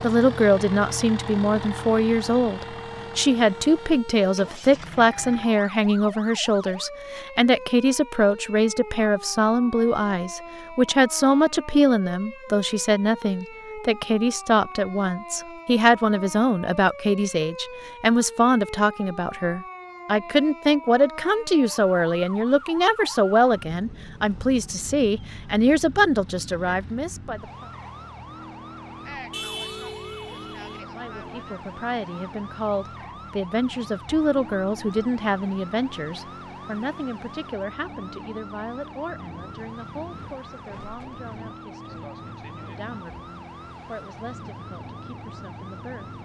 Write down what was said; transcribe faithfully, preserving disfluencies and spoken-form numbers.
The little girl did not seem to be more than four years old. She had two pigtails of thick flaxen hair hanging over her shoulders, and at Katie's approach raised a pair of solemn blue eyes, which had so much appeal in them, though she said nothing, that Katie stopped at once. He had one of his own, about Katie's age, and was fond of talking about her. "I couldn't think what had come to you so early, and you're looking ever so well again. I'm pleased to see, and here's a bundle just arrived, miss, by the... with equal propriety have been called The Adventures of Two Little Girls Who Didn't Have Any Adventures, for nothing in particular happened to either Violet or Emma during the whole course of their long drawn-out history, downward, for it was less difficult to keep herself in the berth.